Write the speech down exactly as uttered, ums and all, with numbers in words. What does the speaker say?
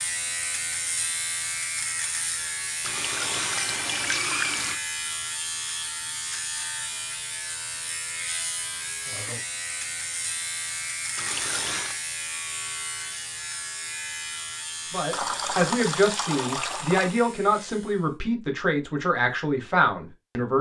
But, as we have just seen, the ideal cannot simply repeat the traits which are actually found.